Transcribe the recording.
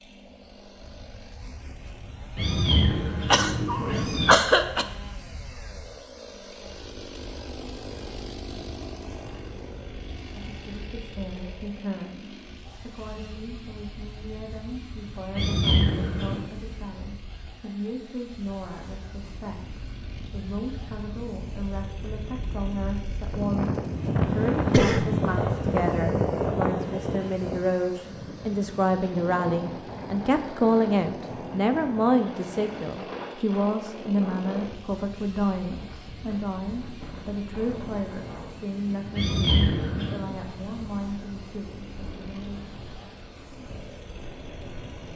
Okay. Accordingly, social media then, before advertising, was known as a challenge, and used to ignore and suspect was most cannibal and restful effect longer that warrant. Three countless months together, writes Mr. Minnie DeRoche in describing the rally, and kept calling out, never mind the signal. She was, in a manner, covered with diamonds, and dimes, like a true pirate, soon left my shoes, until I had more mind to be foolish than to believe.